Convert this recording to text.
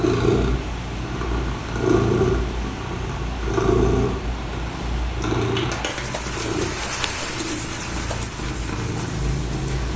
(no speech)